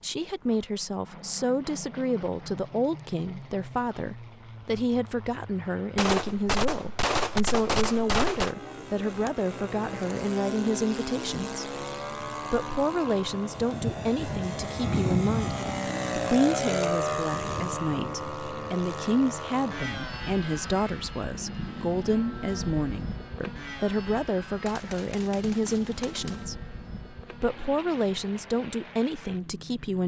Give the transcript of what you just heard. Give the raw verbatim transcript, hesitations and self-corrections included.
She had made herself so disagreeable to the old king, their father, that he had forgotten her in making his will, and so it was no wonder that her brother forgot her in writing his invitations. But poor relations don't do anything to keep you in mind. The queen's hair was black as night, and the king's had been, and his daughter's was, golden as morning. That her brother forgot her in writing his invitations. But poor relations don't do anything to keep you in